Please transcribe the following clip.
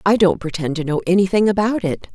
I don't pretend to know anything about it.